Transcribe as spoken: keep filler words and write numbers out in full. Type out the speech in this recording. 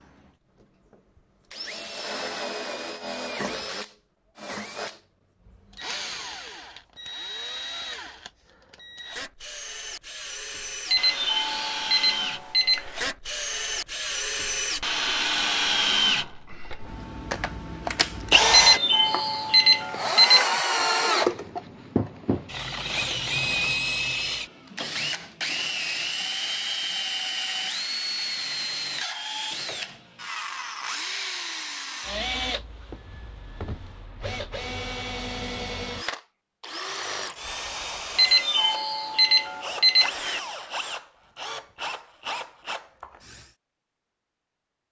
(no speech)